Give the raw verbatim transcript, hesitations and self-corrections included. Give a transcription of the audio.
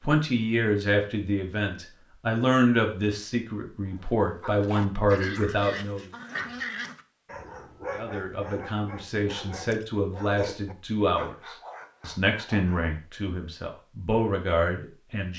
Twenty years after the event, I learned of this secret report by one party without notice, the other of a conversation said to have lasted two hours. Next in rank to himself, Beauregard and